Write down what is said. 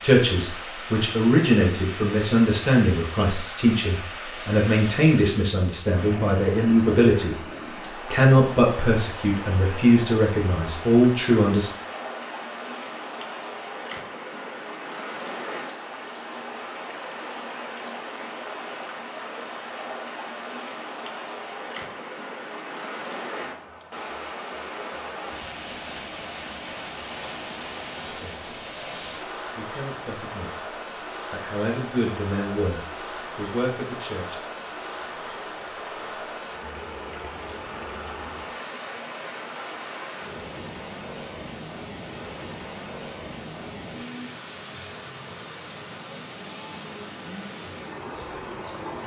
Churches which originated from misunderstanding of Christ's teaching and have maintained this misunderstanding by their immovability cannot but persecute and refuse to recognize all true understanding. We cannot but admit that however good the men were, the work of the church